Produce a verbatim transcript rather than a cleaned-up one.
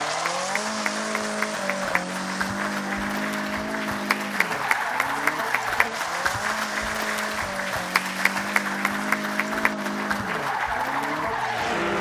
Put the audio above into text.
(no speech)